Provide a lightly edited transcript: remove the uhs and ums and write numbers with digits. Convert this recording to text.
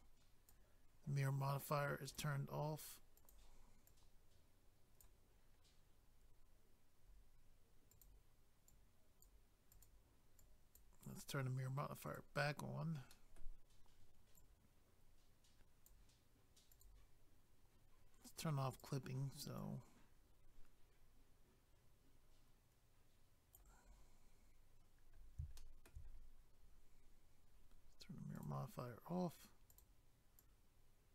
The mirror modifier is turned off. Let's turn the mirror modifier back on. Let's turn off clipping. So turn the mirror modifier off.